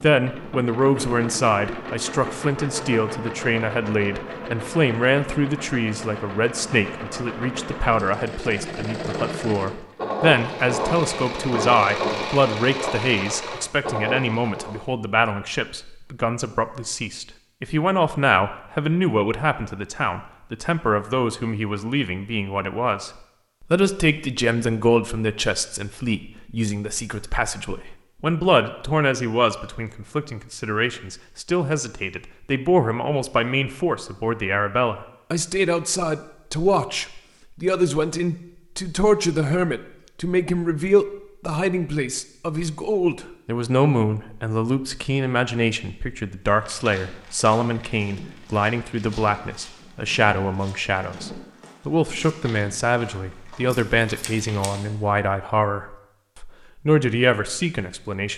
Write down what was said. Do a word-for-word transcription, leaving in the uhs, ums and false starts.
Then, when the rogues were inside, I struck flint and steel to the train I had laid, and flame ran through the trees like a red snake until it reached the powder I had placed beneath the hut floor. Then, as telescope to his eye, Blood raked the haze, expecting at any moment to behold the battling ships. The guns abruptly ceased. If he went off now, heaven knew what would happen to the town, the temper of those whom he was leaving being what it was. "Let us take the gems and gold from their chests and flee, using the secret passageway." When Blood, torn as he was between conflicting considerations, still hesitated, they bore him almost by main force aboard the Arabella. "I stayed outside to watch. The others went in to torture the hermit, to make him reveal the hiding place of his gold." There was no moon, and Leloup's keen imagination pictured the dark slayer, Solomon Kane, gliding through the blackness, a shadow among shadows. The wolf shook the man savagely, the other bandit gazing on in wide-eyed horror. Nor did he ever seek an explanation